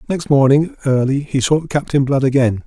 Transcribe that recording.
Next morning, early, he sought Captain Blood again.